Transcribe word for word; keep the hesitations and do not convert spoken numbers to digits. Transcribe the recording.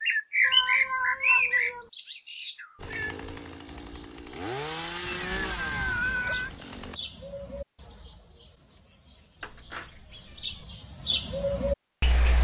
(no speech)